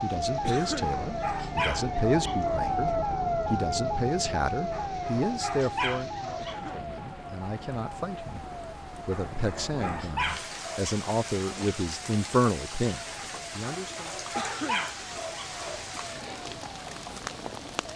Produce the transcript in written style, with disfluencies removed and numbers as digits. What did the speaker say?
He doesn't pay his tailor. He doesn't pay his bootmaker. He doesn't pay his hatter. He is, therefore, not a gentleman, and I cannot fight him with a Pexan gun as an author with his infernal pen. You understand?